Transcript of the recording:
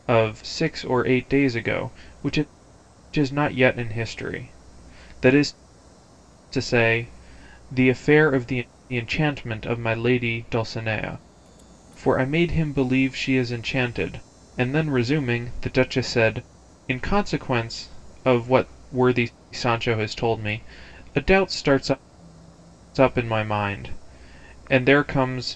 of 6 or 8 days ago, which is not yet in history. That is to say, the affair of the enchantment of my lady Dulcinea. For I made him believe she is enchanted, and then resuming, the Duchess said, "In consequence of what worthy Sancho has told me, a doubt starts up in my mind, and there comes